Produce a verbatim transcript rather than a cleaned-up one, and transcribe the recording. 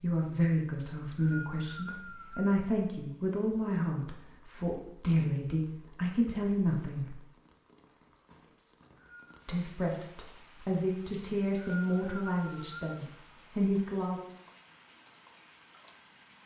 You are very good to ask me no questions, and I thank you with all my heart, for, dear lady, I can tell you nothing." To his breast, as if to tear some mortal anguish thence, and his glass